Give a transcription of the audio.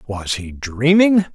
Was he dreaming?